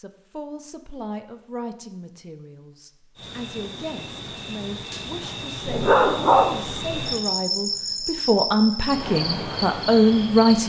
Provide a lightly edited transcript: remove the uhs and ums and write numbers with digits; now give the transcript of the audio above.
a full supply of writing materials, as your guest may wish to save a safe arrival before unpacking her own writing